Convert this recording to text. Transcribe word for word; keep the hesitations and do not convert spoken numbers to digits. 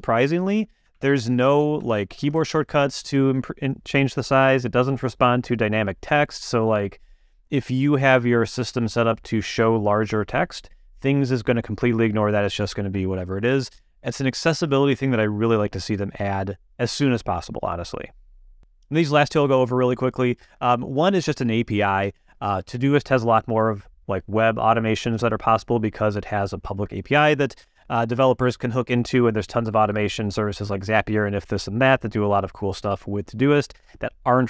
Surprisingly, there's no like keyboard shortcuts to change the size. It doesn't respond to dynamic text. So like if you have your system set up to show larger text, Things is going to completely ignore that. It's just going to be whatever it is. It's an accessibility thing that I really like to see them add as soon as possible, honestly. And these last two I'll go over really quickly. Um, one is just an A P I. Uh, Todoist has a lot more of like web automations that are possible because it has a public A P I that uh, developers can hook into, and there's tons of automation services like Zapier and If This and That that do a lot of cool stuff with Todoist that aren't